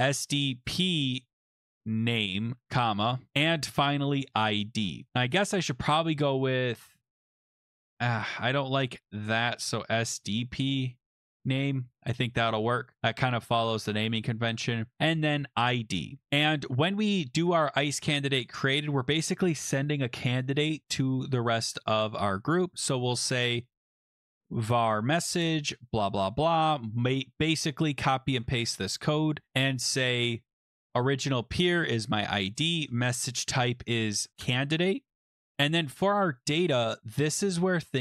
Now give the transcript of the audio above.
SDP name, comma, and finally ID. I guess I should probably go with, I don't like that, so SDP name. I think that'll work. That kind of follows the naming convention. And then ID. And when we do our ICE candidate created, we're basically sending a candidate to the rest of our group. So we'll say var message, blah, blah, blah. Basically copy and paste this code and say original peer is my ID, message type is candidate. And then for our data, this is where things